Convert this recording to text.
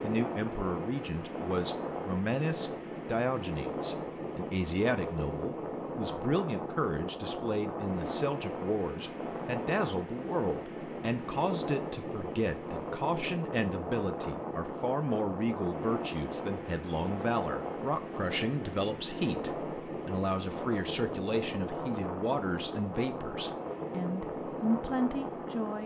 The new emperor-regent was Romanus Diogenes, an Asiatic noble whose brilliant courage displayed in the Seljuk Wars had dazzled the world and caused it to forget that caution and ability are far more regal virtues than headlong valor. Rock crushing develops heat and allows a freer circulation of heated waters and vapors. And in plenty, joy,